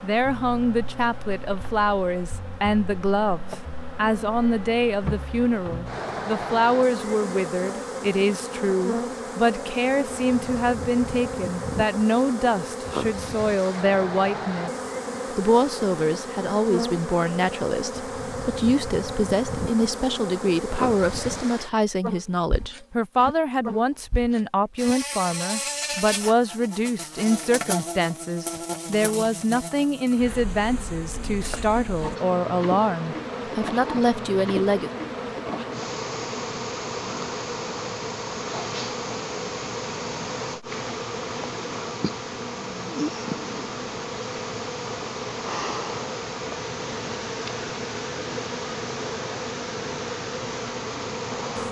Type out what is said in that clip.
There hung the chaplet of flowers and the gloves, as on the day of the funeral. The flowers were withered, it is true, but care seemed to have been taken that no dust should soil their whiteness. The Borlsovers had always been born naturalists, but Eustace possessed in a special degree the power of systematizing his knowledge. Her father had once been an opulent farmer, but was reduced in circumstances. There was nothing in his advances to startle or alarm. I've not left you any legacy.